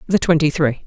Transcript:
the 23.